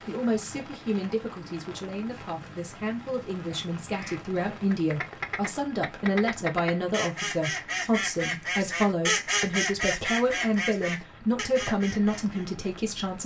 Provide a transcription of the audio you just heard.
The almost superhuman difficulties which lay in the path of this handful of Englishmen scattered throughout India are summed up in a letter by another officer, Hodson, as follows, in hope it's both coward and villain not to have come into Nottingham to take his chance